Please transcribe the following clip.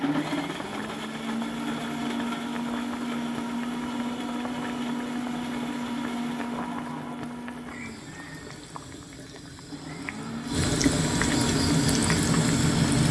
(no speech)